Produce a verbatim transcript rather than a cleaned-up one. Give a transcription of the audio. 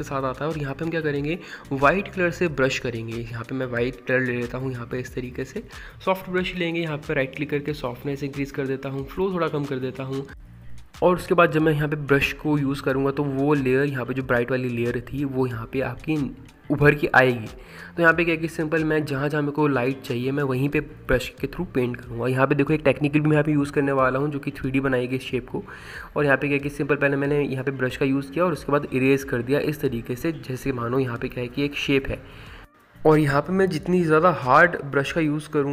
साथ आता है। और यहाँ पे हम क्या करेंगे, वाइट कलर से ब्रश करेंगे। यहाँ पे मैं वाइट कलर ले लेता हूँ, यहाँ पे इस तरीके से सॉफ्ट ब्रश लेंगे। यहाँ पे राइट क्लिक करके सॉफ्टनेस इंक्रीज़ कर देता हूँ, फ्लो थोड़ा कम कर देता हूँ। और उसके बाद जब मैं यहाँ पे ब्रश को यूज़ करूँगा तो वो लेयर, यहाँ पे जो ब्राइट वाली लेयर थी वो यहाँ पे आपकी उभर के आएगी। तो यहाँ पे क्या कि सिंपल मैं जहाँ जहाँ मेरे को लाइट चाहिए मैं वहीं पे ब्रश के थ्रू पेंट करूँगा। यहाँ पे देखो एक टेक्निकल भी मैं यहाँ पे यूज़ करने वाला हूँ जो कि थ्री डी बनाएगी इस शेप को। और यहाँ पे क्या कि सिंपल पहले मैंने यहाँ पे ब्रश का यूज़ किया और उसके बाद इरेज कर दिया इस तरीके से, जैसे मानो यहाँ पे क्या है कि एक शेप है। और यहाँ पे मैं जितनी ज़्यादा हार्ड ब्रश का यूज़ करूँ